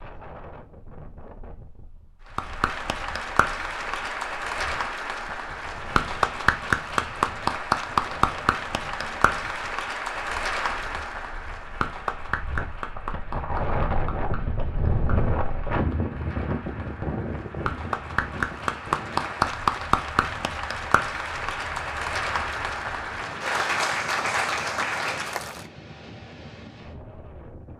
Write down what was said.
(no speech)